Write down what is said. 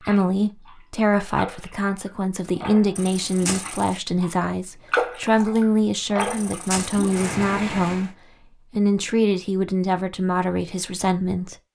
Emily, terrified for the consequence of the indignation that flashed in his eyes, tremblingly assured him that Montoni was not at home, and entreated he would endeavour to moderate his resentment.